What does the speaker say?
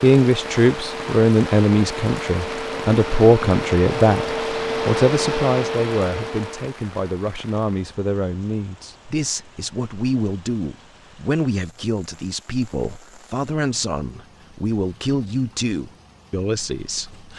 The English troops were in an enemy's country, and a poor country at that. Whatever supplies they were had been taken by the Russian armies for their own needs. This is what we will do. When we have killed these people, father and son, we will kill you too. Ulysses,